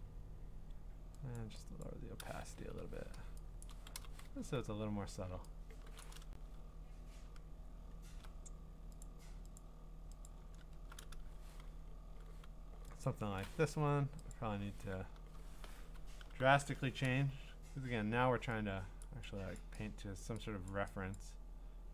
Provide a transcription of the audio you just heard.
And just lower the opacity a little bit, so it's a little more subtle. Something like this one, I probably need to drastically change, because again, now we're trying to actually like paint to some sort of reference.